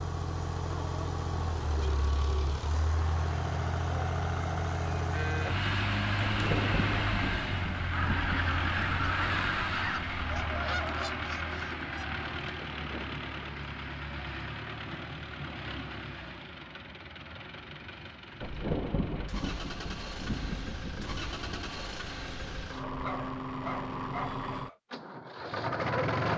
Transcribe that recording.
(no speech)